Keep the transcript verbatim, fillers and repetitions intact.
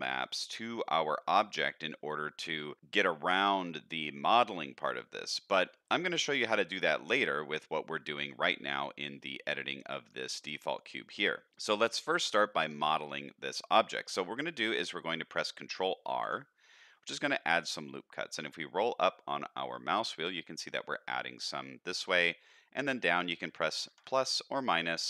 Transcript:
maps to our object in order to get around the modeling part of this. But I'm going to show you how to do that later with what we're doing right now in the editing of this default cube here. So let's first start by modeling this object. So what we're going to do is we're going to press Control R, which is going to add some loop cuts. And if we roll up on our mouse wheel, you can see that we're adding some this way. And then down, you can press plus or minus